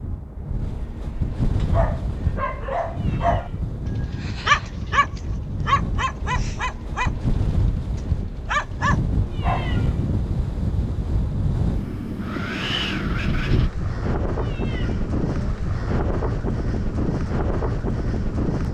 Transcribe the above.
(no speech)